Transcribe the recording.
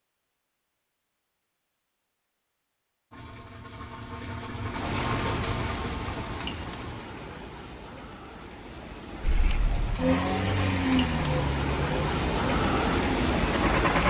(no speech)